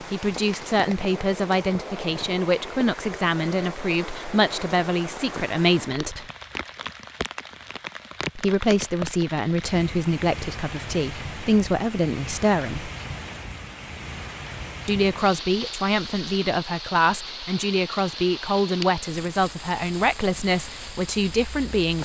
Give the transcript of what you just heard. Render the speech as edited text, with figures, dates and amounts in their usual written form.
He produced certain papers of identification which Quinnox examined and approved, much to Beverly's secret amazement. He replaced the receiver and returned to his neglected cup of tea. Things were evidently stirring. Julia Crosby, triumphant leader of her class, and Julia Crosby, cold and wet as a result of her own recklessness, were two different beings